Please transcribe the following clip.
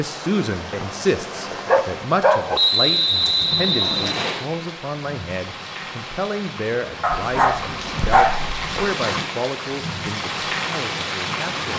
Miss Susan insists that much of the flight and dependency falls upon my head, compelling their arthritis and scalp, whereby follicles have been deprived of their natural